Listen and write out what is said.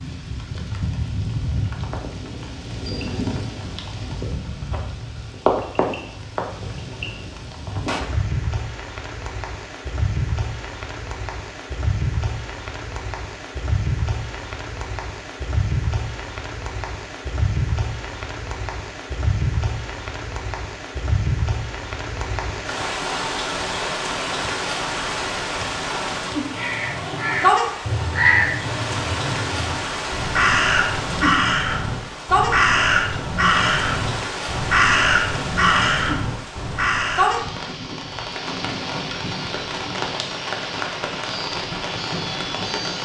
(no speech)